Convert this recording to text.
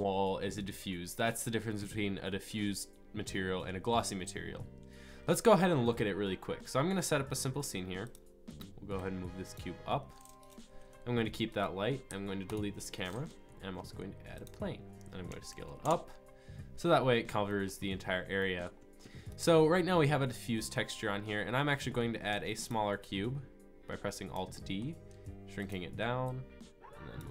wall is a diffuse. That's the difference between a diffused material and a glossy material. Let's go ahead and look at it really quick. So I'm going to set up a simple scene here. We'll go ahead and move this cube up. I'm going to keep that light. I'm going to delete this camera. And I'm also going to add a plane. And I'm going to scale it up. So that way it covers the entire area. So right now we have a diffuse texture on here. And I'm actually going to add a smaller cube by pressing Alt-D, shrinking it down, and then